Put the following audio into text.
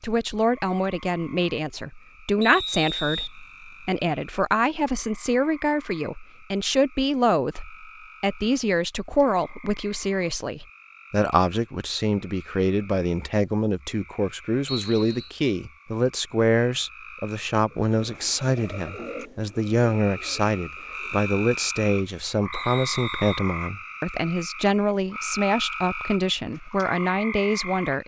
To which Lord Elmwood again made answer, "Do not, Sandford," and added, "For I have a sincere regard for you, and should be loath at these years to quarrel with you seriously." That object which seemed to be created by the entanglement of two corkscrews was really the key. The lit squares of the shop windows excited him, as the young are excited by the lit stage of some promising pantomime. And his generally smashed-up condition were a 9 days' wonder